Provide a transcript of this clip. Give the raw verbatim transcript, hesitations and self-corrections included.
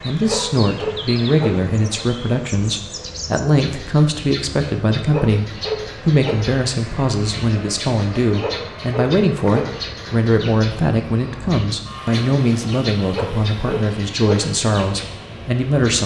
and this snort, being regular in its reproductions, at length comes to be expected by the company, who make embarrassing pauses when it is falling due, and by waiting for it, render it more emphatic when it comes, by no means loving look upon the partner of his joys and sorrows, and he mutters something